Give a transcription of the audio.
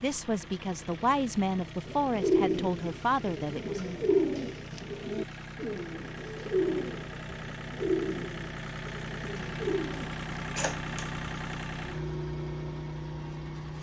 This was because the wise man of the forest had told her father that it was